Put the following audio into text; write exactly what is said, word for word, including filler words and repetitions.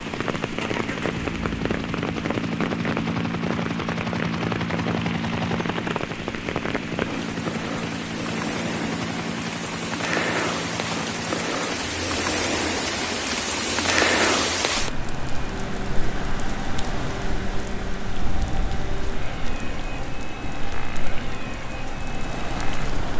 (no speech)